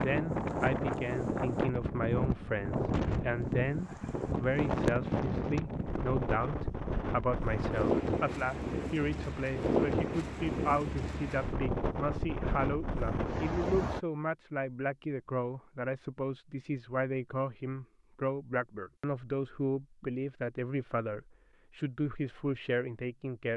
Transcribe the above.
Then I began thinking of my own friends, and then, very selfishly, no doubt, about myself. At last, he reached a place where he could peep out and see that big, mossy, hollow log. It looked so much like Blacky the Crow that I suppose this is why they call him Crow Blackbird, one of those who believe that every father should do his full share in taking care